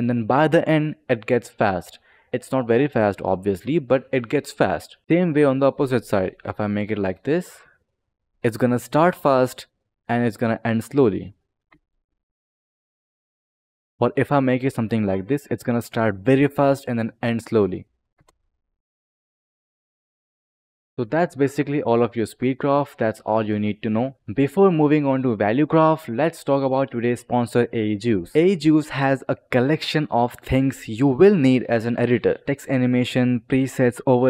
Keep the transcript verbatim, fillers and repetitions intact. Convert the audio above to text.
and then by the end it gets fast. It's not very fast obviously, but it gets fast. Same way on the opposite side, if I make it like this, it's gonna start fast and it's gonna end slowly. But if I make it something like this, it's gonna start very fast and then end slowly. So that's basically all of your speed graph. That's all you need to know. Before moving on to value graph, let's talk about today's sponsor, Ajuice. Ajuice has a collection of things you will need as an editor: text animation, presets, over